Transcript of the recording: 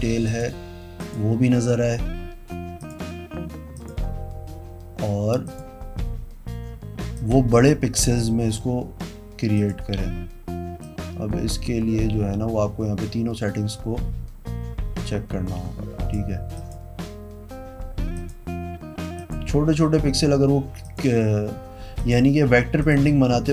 Tell है वो भी नज़र आए, और वो बड़े पिक्सेल्स में इसको क्रिएट करें। अब इसके लिए जो है ना वो आपको यहाँ पे तीनों सेटिंग्स को चेक करना होगा, ठीक है। छोटे छोटे पिक्सल अगर वो यानी कि वेक्टर पेंटिंग बनाते